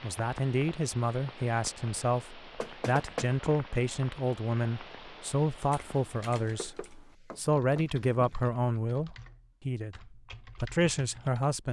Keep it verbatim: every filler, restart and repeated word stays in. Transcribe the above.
Was that indeed his mother, he asked himself, that gentle, patient old woman, so thoughtful for others, so ready to give up her own will? He did. Patricius, her husband,